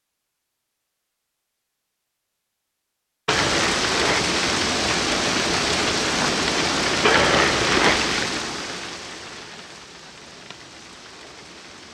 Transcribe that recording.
(no speech)